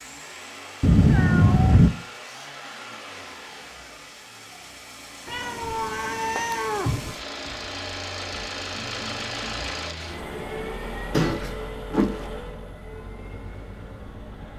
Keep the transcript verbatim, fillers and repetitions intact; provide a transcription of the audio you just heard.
(no speech)